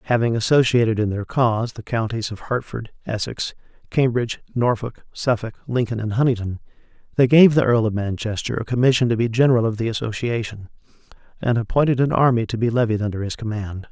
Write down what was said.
having associated in their cause the counties of Hertford, Essex, Cambridge, Norfolk, Suffolk, Lincoln, and Huntingdon, they gave the Earl of Manchester a commission to be general of the association, and appointed an army to be levied under his command.